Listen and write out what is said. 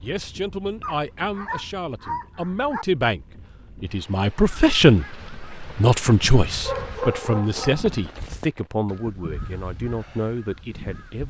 Yes, gentlemen, I am a charlatan, a mountebank. It is my profession, not from choice, but from necessity. Thick upon the woodwork, and I do not know that it had ever